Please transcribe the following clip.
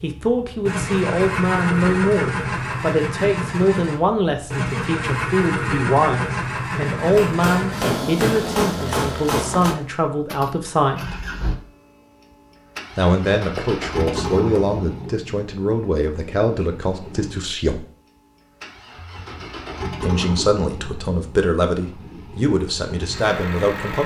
He thought he would see Old Man no more, but it takes more than one lesson to teach a fool to be wise, and Old Man hid in the temple until the sun had travelled out of sight. Now and then a coach rolled slowly along the disjointed roadway of the Calle de la Constitution. Changing suddenly to a tone of bitter levity, "You would have sent me to stab him without compunction."